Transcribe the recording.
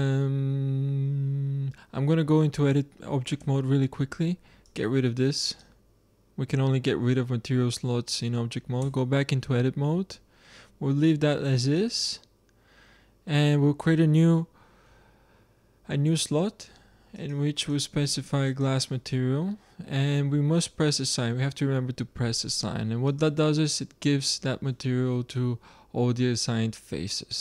I'm gonna go into edit object mode really quickly. Get rid of this. We can only get rid of material slots in object mode. Go back into edit mode. We'll leave that as is, and we'll create a new slot in which we'll specify glass material, and we must press assign. We have to remember to press assign, and what that does is it gives that material to all the assigned faces.